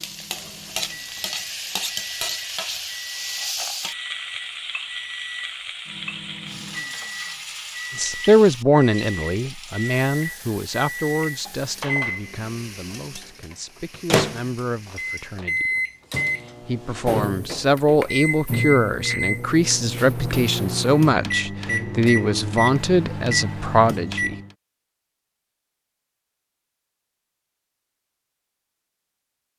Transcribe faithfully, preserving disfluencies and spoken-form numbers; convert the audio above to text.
There was born in Italy a man who was afterwards destined to become the most conspicuous member of the fraternity. He performed several able cures and increased his reputation so much that he was vaunted as a prodigy.